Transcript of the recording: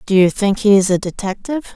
Do you think he is a detective?